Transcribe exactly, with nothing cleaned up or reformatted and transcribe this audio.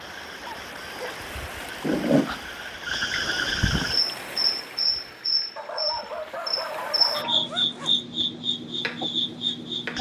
(no speech)